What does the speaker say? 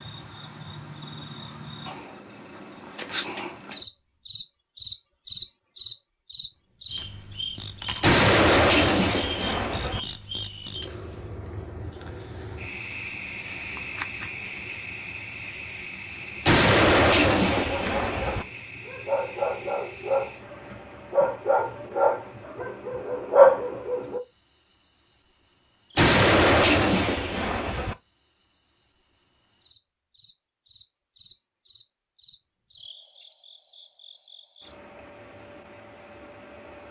(no speech)